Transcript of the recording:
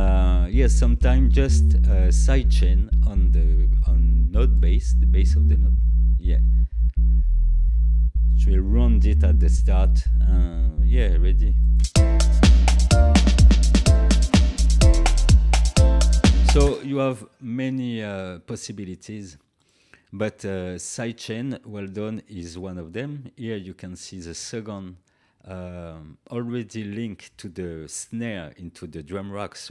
Yes, sometimes just sidechain on node base, the base of the node. Yeah. So we run it at the start. Yeah, ready. So you have many possibilities, but sidechain, well done, is one of them. Here you can see the second already linked to the snare into the drum rack. So